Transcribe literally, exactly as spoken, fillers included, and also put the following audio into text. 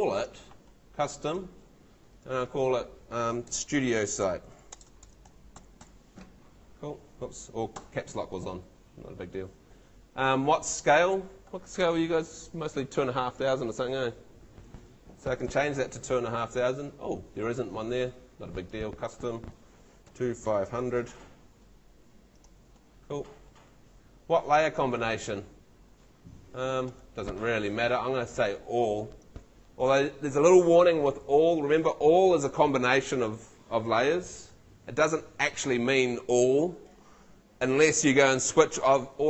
call it custom, and I'll call it um, studio site. Cool. Oops. Or caps lock was on. Not a big deal. Um, what scale? What scale were you guys? Mostly two and a half thousand or something, eh? So I can change that to two and a half thousand. Oh, there isn't one there. Not a big deal. Custom to five hundred. Cool. What layer combination? Um, doesn't really matter. I'm going to say all. Although there's a little warning with all. Remember, all is a combination of, of layers. It doesn't actually mean all unless you go and switch of all